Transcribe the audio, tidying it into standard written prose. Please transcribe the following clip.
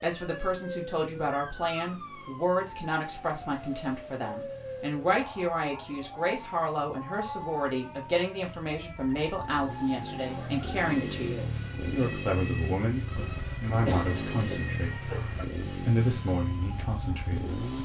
As for the persons who told you about our plan, words cannot express my contempt for them. And right here I accuse Grace Harlow and her sorority of getting the information from Mabel Allison yesterday and carrying it to you. You're a clever little woman. My motto, concentrate. And this morning he concentrated.